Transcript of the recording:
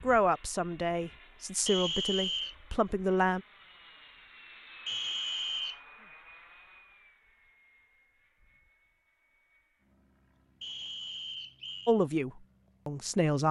Grow up someday, said Cyril bitterly, plumping the lamb. All of you. Snail's